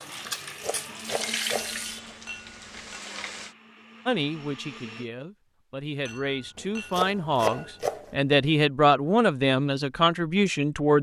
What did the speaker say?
Money which he could give, but he had raised 2 fine hogs, and that he had brought one of them as a contribution toward